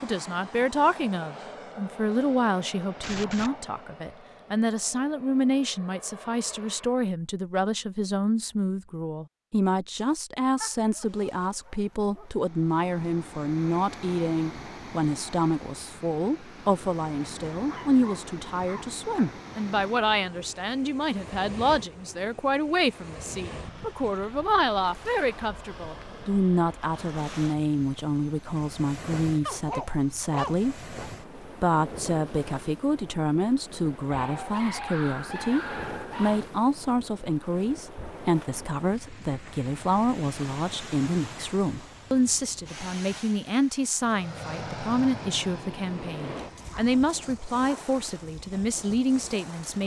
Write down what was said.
It does not bear talking of. And for a little while she hoped he would not talk of it, and that a silent rumination might suffice to restore him to the relish of his own smooth gruel. He might just as sensibly ask people to admire him for not eating when his stomach was full, or for lying still when he was too tired to swim. And by what I understand, you might have had lodgings there quite away from the sea, a quarter of a mile off, very comfortable. Do not utter that name, which only recalls my grief, said the prince sadly. But Becafico, determined to gratify his curiosity, made all sorts of inquiries and discovered that Gilliflower was lodged in the next room. He insisted upon making the anti-sign fight the prominent issue of the campaign, and they must reply forcibly to the misleading statements made